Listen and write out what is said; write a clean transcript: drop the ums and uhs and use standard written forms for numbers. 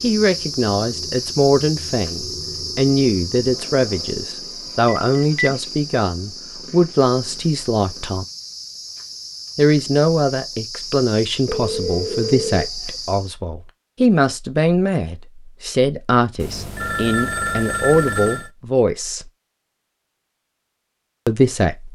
He recognised its mordant fang, and knew that its ravages, though only just begun, would last his lifetime. There is no other explanation possible for this act, Oswald. "He must have been mad," said Artis in an audible voice. For this act.